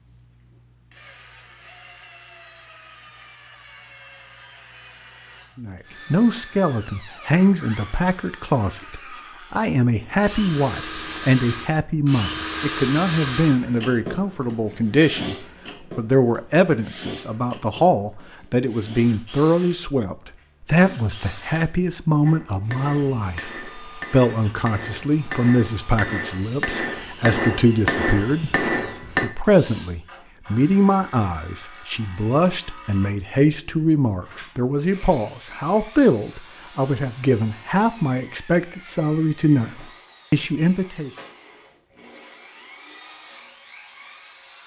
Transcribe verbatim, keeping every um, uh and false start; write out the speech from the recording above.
No skeleton hangs in the Packard closet. I am a happy wife and a happy mother. It could not have been in a very comfortable condition, but there were evidences about the hall that it was being thoroughly swept. That was the happiest moment of my life, fell unconsciously from Missus Packard's lips as the two disappeared. But presently, meeting my eyes, she blushed and made haste to remark. There was a pause. How filled, I would have given half my expected salary to know. Issue invitation.